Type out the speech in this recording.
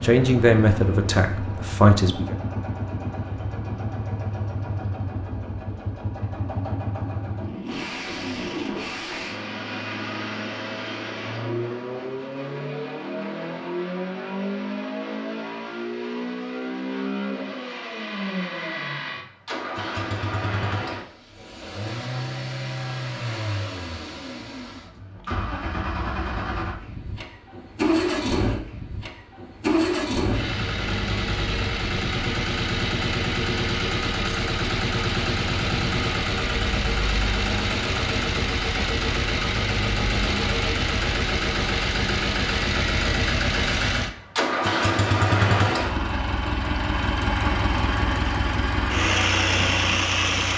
Changing their method of attack, the fight has begun.